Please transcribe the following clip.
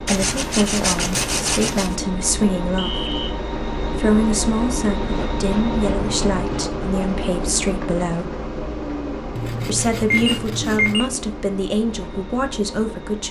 and as he pointed on, the street lantern was swinging aloft, throwing a small circle of dim, yellowish light on the unpaved street below, which said the beautiful child must have been the angel who watches over good